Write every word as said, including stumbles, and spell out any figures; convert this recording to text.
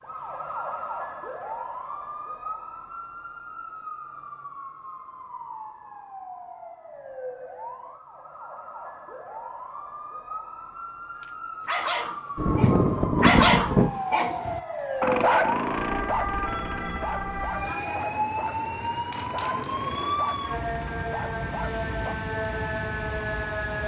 (no speech)